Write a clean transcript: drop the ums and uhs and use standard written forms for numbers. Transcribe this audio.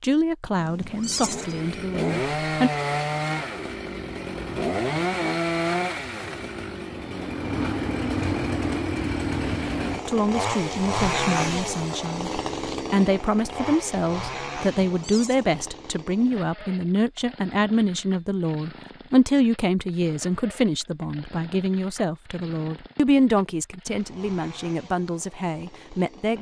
Julia Cloud came softly into the room along the street in the fresh morning sunshine, and they promised for themselves that they would do their best to bring you up in the nurture and admonition of the Lord until you came to years and could finish the bond by giving yourself to the Lord. Nubian donkeys contentedly munching at bundles of hay met their